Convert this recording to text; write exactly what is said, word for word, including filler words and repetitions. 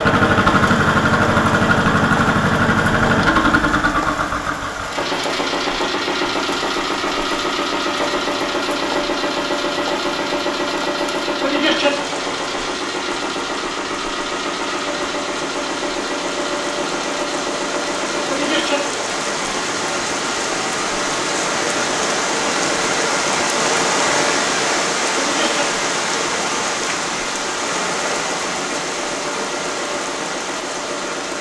(no speech)